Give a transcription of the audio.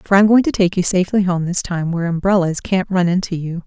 for I'm going to take you safely home this time where umbrellas can't run into you.